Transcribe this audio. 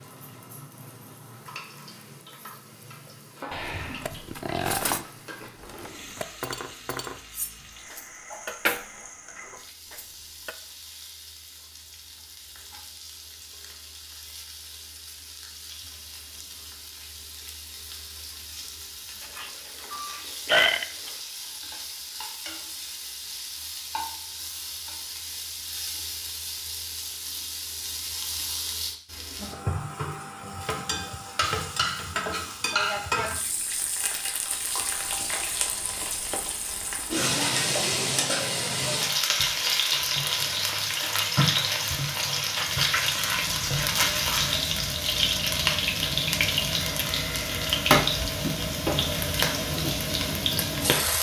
(no speech)